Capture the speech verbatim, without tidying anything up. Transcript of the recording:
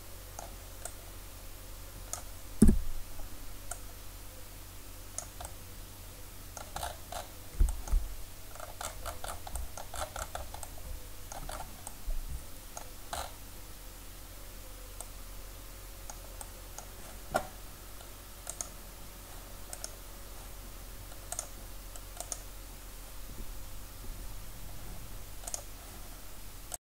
(no speech)